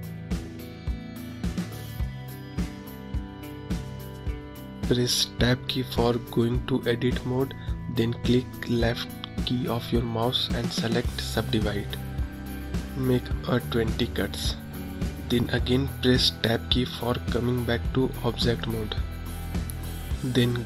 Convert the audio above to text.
Press tab key for going to edit mode, then click left key of your mouse and select subdivide. Make a 20 cuts. Then again press tab key for coming back to object mode. Then